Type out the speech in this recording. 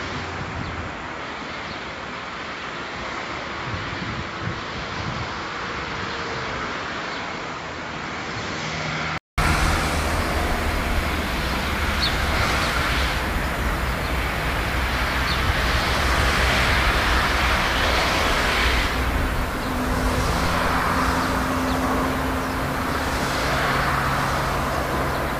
(no speech)